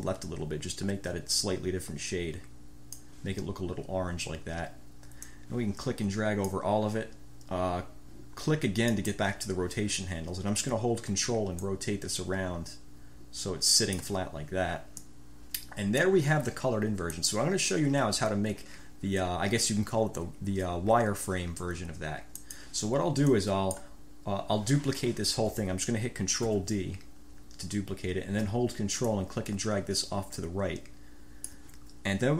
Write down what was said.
left a little bit just to make that a slightly different shade. Make it look a little orange like that. And we can click and drag over all of it. Click again to get back to the rotation handles, and I'm just going to hold Control and rotate this around so it's sitting flat like that. And there we have the colored in version. So what I'm going to show you now is how to make the, I guess you can call it the wireframe version of that. So what I'll do is I'll duplicate this whole thing. I'm just going to hit Control D to duplicate it, and then hold Control and click and drag this off to the right. And then